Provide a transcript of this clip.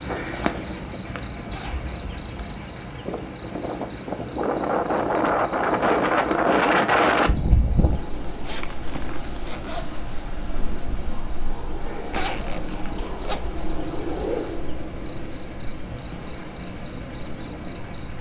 (no speech)